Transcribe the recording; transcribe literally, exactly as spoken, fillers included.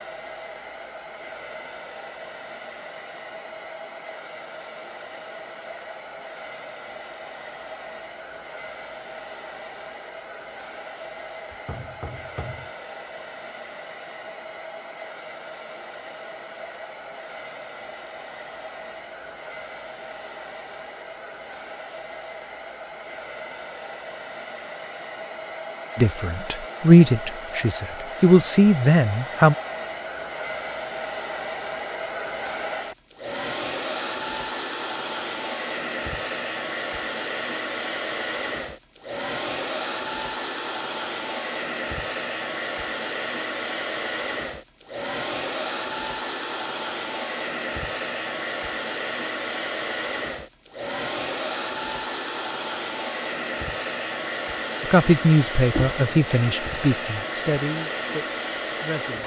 Different. Read it, she said. You will see then how... Up his newspaper as he finished speaking. Steady, fixed, resolute.